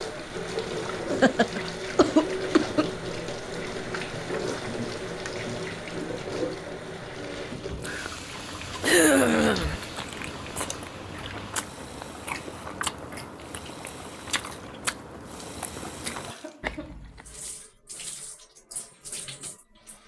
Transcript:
(no speech)